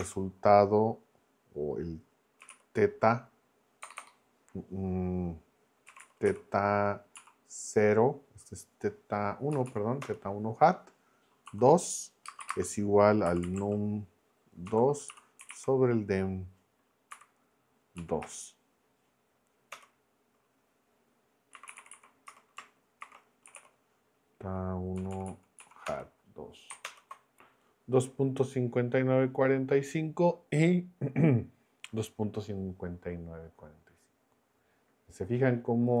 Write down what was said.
resultado o el teta 0, este es teta 1, perdón, teta 1 hat 2 es igual al num 2 sobre el dem 2. Teta 1 hat 2. 2.5945 y 2.5945. ¿Se fijan cómo